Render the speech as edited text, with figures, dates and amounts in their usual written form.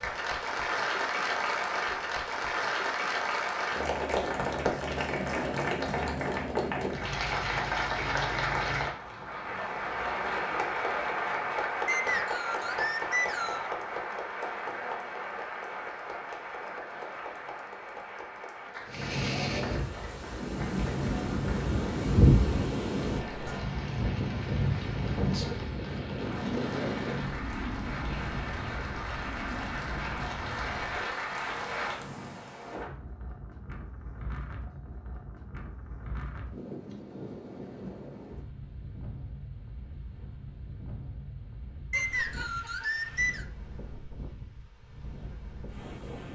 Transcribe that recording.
(no speech)